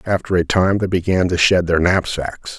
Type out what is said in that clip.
After a time, they began to shed their knapsacks.